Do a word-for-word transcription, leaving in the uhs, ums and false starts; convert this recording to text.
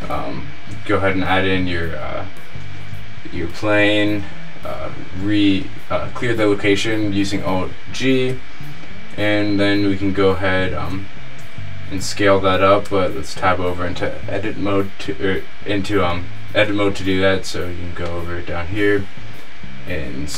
Um, go ahead and add in your uh, your plane, uh, re uh, clear the location using Alt G, and then we can go ahead um, and scale that up. But let's tab over into edit mode to er, into um, edit mode to do that. So you can go over down here and